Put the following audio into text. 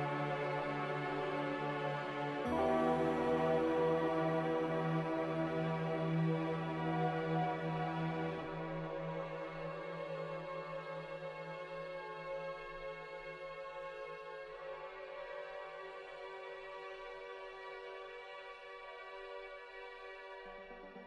(no speech)